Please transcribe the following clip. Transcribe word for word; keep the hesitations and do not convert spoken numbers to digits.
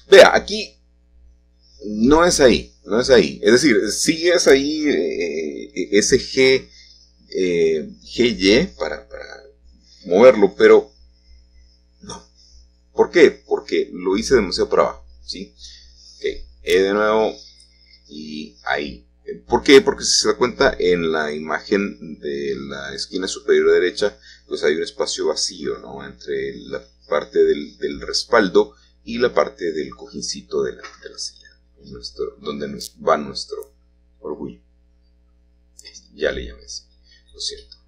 Vea, aquí no es ahí, no es ahí. Es decir, sí es ahí eh, ese G, eh, G Y para, para moverlo, pero no. ¿Por qué? Porque lo hice demasiado para abajo, ¿sí? Okay. E de nuevo y ahí. ¿Por qué? Porque si se da cuenta, en la imagen de la esquina superior derecha, pues hay un espacio vacío, ¿no? Entre la parte del, del respaldo y la parte del cojincito de la, de la silla, nuestro, donde nos va nuestro orgullo. Ya le llamé así, lo siento.